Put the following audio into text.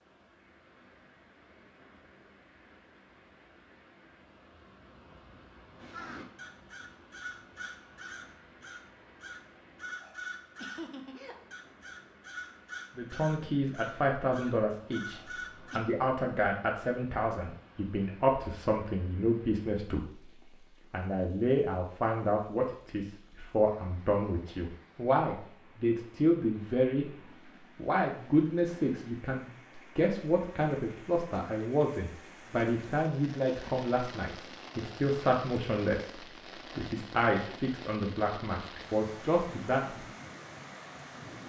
The turnkeys at $5,000 each and the outer guard at $7,000. You've been up to something you no business do, and I lay I'll find out what it is before I'm done with you. Why? They steal the very... Why, goodness sakes, you can guess what kind of a fluster I was in. By the time midnight come last night, he still sat motionless, with his eyes fixed on the black mask. It was just that